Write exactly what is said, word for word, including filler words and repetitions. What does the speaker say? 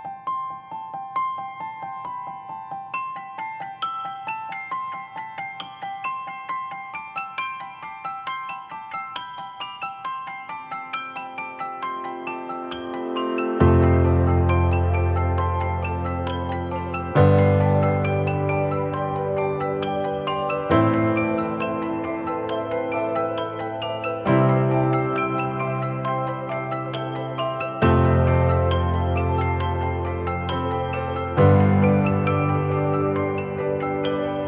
(no speech)